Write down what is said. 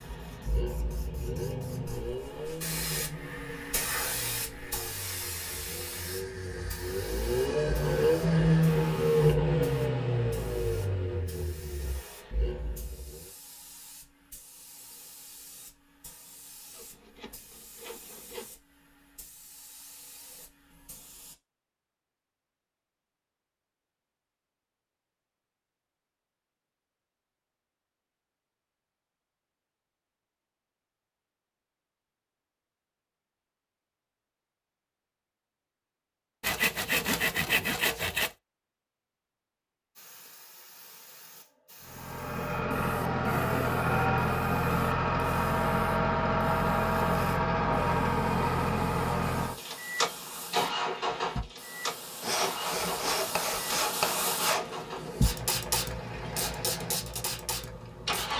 (no speech)